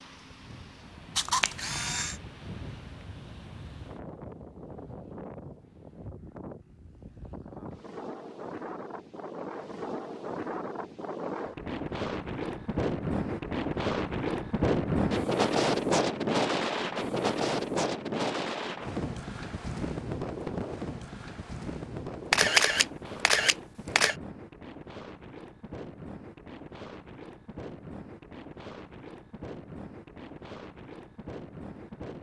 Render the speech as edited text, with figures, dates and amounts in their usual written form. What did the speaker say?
(no speech)